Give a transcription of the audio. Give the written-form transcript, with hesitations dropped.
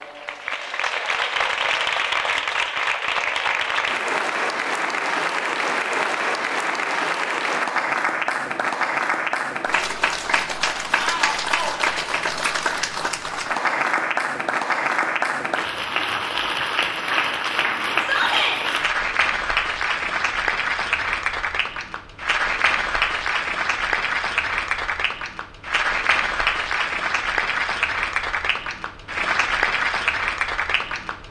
(no speech)